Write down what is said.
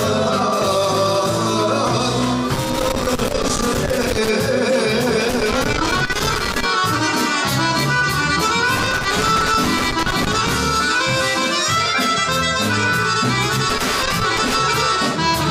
(no speech)